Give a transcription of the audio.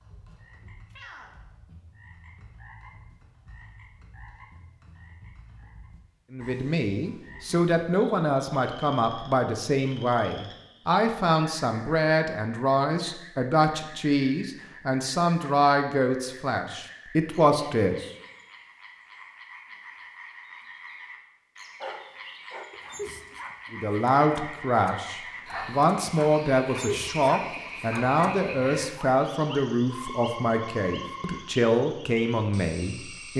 With me so that no one else might come up by the same way. I found some bread and rice, a Dutch cheese, and some dry goat's flesh. It was this. With a loud crash, once more there was a shock, and now the earth fell from the roof of my cave. Chill came on me.